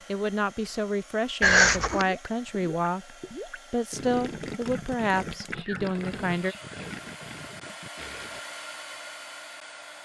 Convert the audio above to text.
It would not be so refreshing as a quiet country walk, but still, it would perhaps be doing a kinder